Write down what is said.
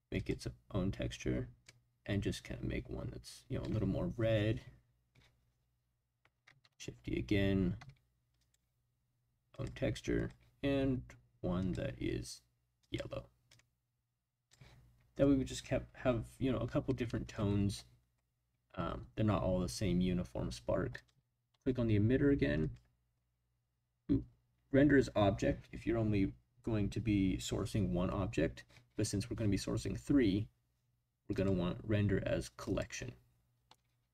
make its own texture, and just kind of make one that's, you know, a little more red. Shifty again, own texture, and one that is yellow. That way we just have, you know, a couple different tones. They're not all the same uniform spark. Click on the emitter again. Render as object if you're only going to be sourcing one object, but since we're going to be sourcing 3, we're going to want render as collection.